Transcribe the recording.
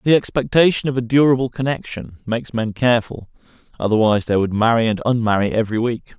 The expectation of a durable connection makes men careful, otherwise they would marry and unmarry every week.